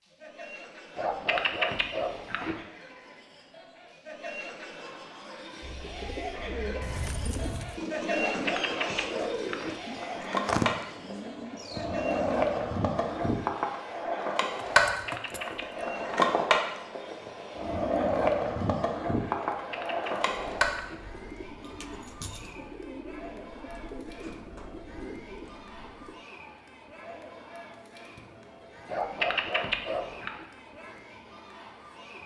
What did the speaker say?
(no speech)